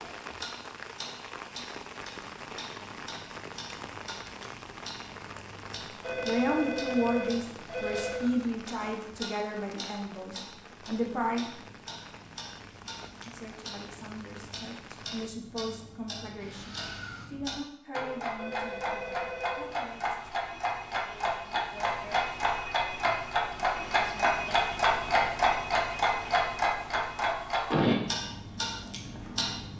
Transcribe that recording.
Graham, the two were speedily tied together by the elbows, and the pride exerted of Alexander's heart in the supposed conflagration. Philip hurried on to recover. What next? Waiting for Earth was more difficult.